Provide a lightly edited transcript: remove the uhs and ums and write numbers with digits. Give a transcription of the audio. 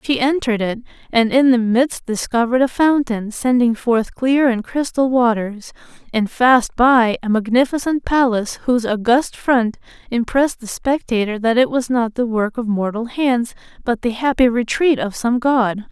He entered it, and in the midst discovered a fountain, sending forth clear and crystal waters, and fast by a magnificent palace, whose august front impressed the spectator that it was not the work of mortal hands, but the happy retreat of some god.